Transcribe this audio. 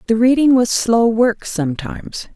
The reading was slow work sometimes.